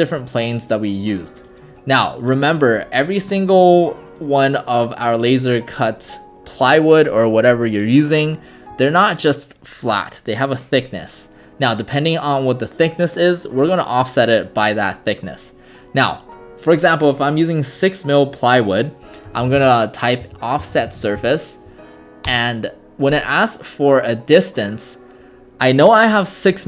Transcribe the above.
different planes that we used. Now remember, every single one of our laser cut plywood or whatever you're using, they're not just flat, they have a thickness. Now depending on what the thickness is, we're going to offset it by that thickness. Now for example, if I'm using 6mm plywood, I'm going to type offset surface, and when it asks for a distance, I know I have 6